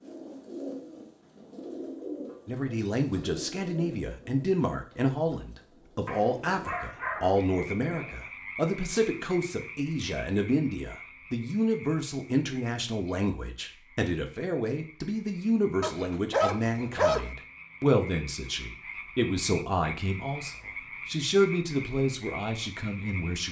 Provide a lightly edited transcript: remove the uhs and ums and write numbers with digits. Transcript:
Everyday language of Scandinavia and Denmark and Holland, of all Africa, all North America, of the Pacific coasts of Asia and of India, the universal international language, and in a fair way to be the universal language of mankind. Well then, said she, it was so I came also. She showed me to the place where I should come in where she